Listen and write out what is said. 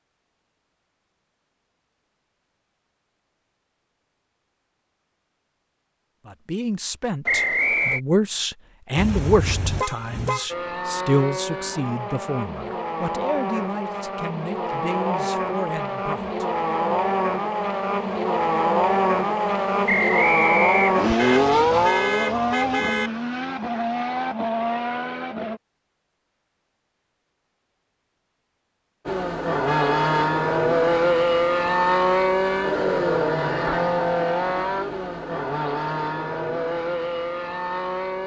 But being spent, the worse and worst times still succeed the former. Whate'er delights can make day's forehead bright.